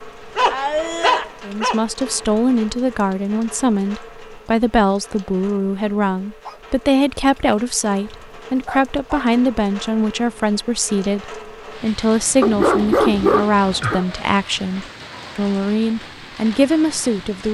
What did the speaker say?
Things must have stolen into the garden when summoned by the bells the Boolooroo had rung, but they had kept out of sight and crept up behind the bench on which our friends were seated until a signal from the king aroused them to action. Wolverine, and give him a suit of the